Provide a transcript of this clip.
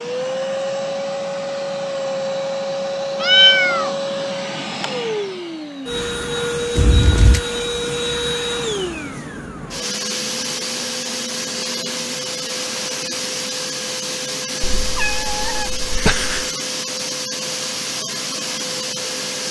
(no speech)